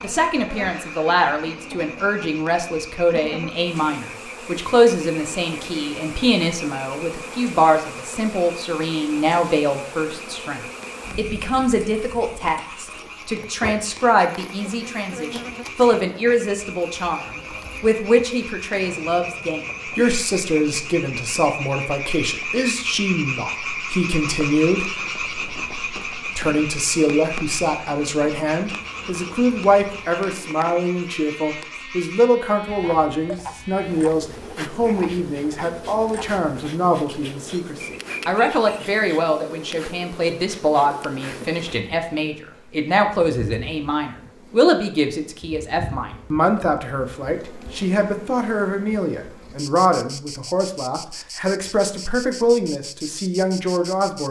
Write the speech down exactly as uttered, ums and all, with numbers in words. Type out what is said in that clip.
The second appearance of the latter leads to an urging, restless coda in A minor, which closes in the same key and pianissimo with a few bars of the simple, serene, now veiled first string. It becomes a difficult task to transcribe the easy transition, full of an irresistible charm, with which he portrays love's game. Your sister is given to self-mortification, is she not? He continued, turning to Celia, who sat at his right hand. His approved wife, ever smiling and cheerful, his little comfortable lodgings, snug meals, and homely evenings had all the charms of novelty and secrecy. I recollect very well that when Chopin played this ballade for me, it finished in F major. It now closes in A minor. Willoughby gives its key as F minor. A month after her flight, she had bethought her of Amelia, and Rawdon, with a hoarse laugh, had expressed a perfect willingness to see young George Osborne